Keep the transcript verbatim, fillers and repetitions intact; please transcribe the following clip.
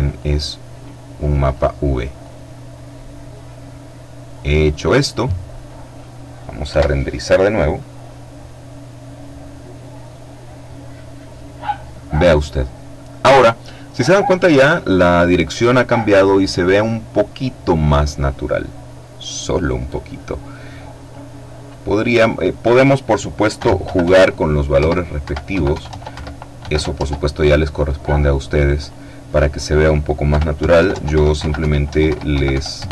es un mapa V. He hecho esto, vamos a renderizar de nuevo. Vea usted. Ahora, si se dan cuenta ya, la dirección ha cambiado y se ve un poquito más natural. Solo un poquito. Podría, eh, podemos por supuesto jugar con los valores respectivos. Eso por supuesto ya les corresponde a ustedes para que se vea un poco más natural. Yo simplemente les